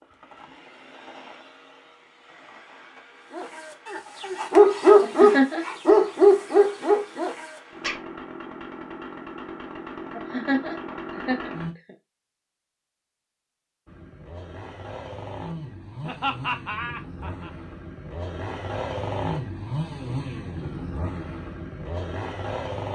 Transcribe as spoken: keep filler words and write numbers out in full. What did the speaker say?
(no speech)